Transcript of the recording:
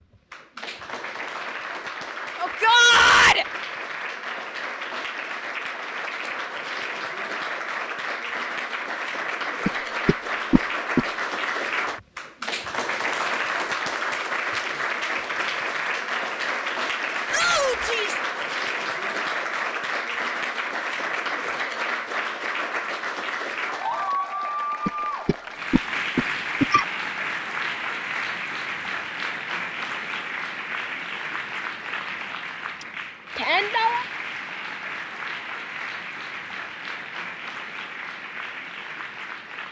Oh, God! Oh, jeez! $10?